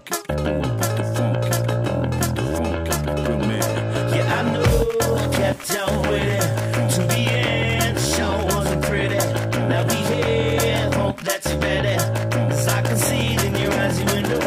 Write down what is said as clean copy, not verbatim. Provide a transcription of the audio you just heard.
(no speech)